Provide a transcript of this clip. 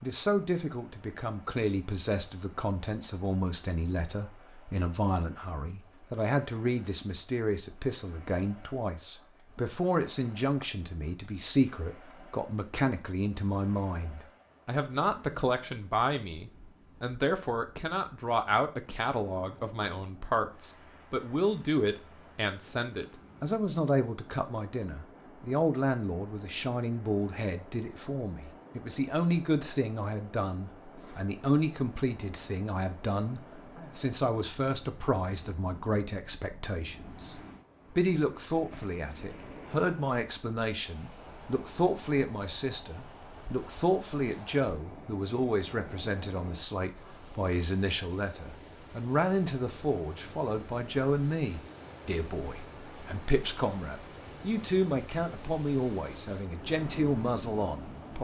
It is so difficult to become clearly possessed of the contents of almost any letter in a violent hurry that I had to read this mysterious epistle again twice before its injunction to me to be secret got mechanically into my mind. I have not the collection by me, and therefore cannot draw out a catalogue of my own parts, but will do it and send it. As I was not able to cut my dinner, the old landlord with a shining bald head did it for me. It was the only good thing I had done, and the only completed thing I have done since I was first apprised of my great expectations. Biddy looked thoughtfully at it, heard my explanation, looked thoughtfully at my sister, looked thoughtfully at Joe, who was always represented on the slate by his initial letter, and ran into the forge, followed by Joe and me. Dear boy, and Pip's comrade, you two may count upon me always, having a genteel muzzle on.